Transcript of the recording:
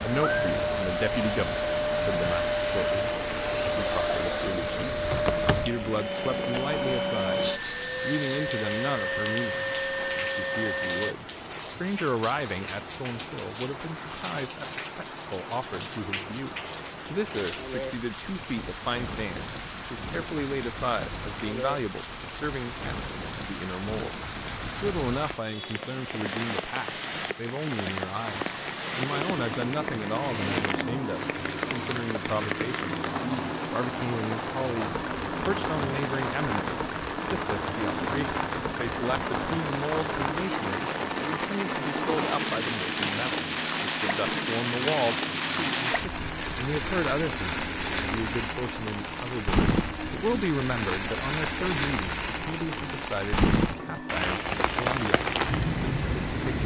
A note for you from the Deputy Governor, said the master shortly, as we proffered it through the chief. Peter Blood swept them lightly aside, reading into them none of her meaning, as she feared he would. A stranger arriving at Stone's Hill would have been surprised at the spectacle offered to his view. To this earth succeeded 2 feet of fine sand, which was carefully laid aside as being valuable for serving as casting to the inner mold. Little enough I am concerned to redeem the past, save only in your eyes. In my own, I've done nothing at all that I am ashamed of, considering the provocation of barbecuing his colleague, perched on a neighboring eminence, insisted that the operation, space left between the mold and the masonry, was intended to be filled up by the molten metal, which would thus form the walls 6 feet in thickness. And we have heard other things, to be a good portion in other ways. It will be remembered that on their 3rd meeting, the committee had decided to use cast iron from Columbia,